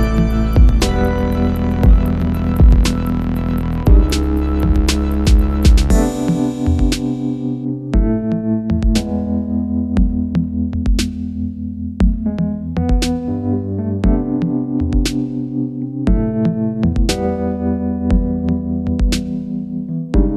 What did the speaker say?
(no speech)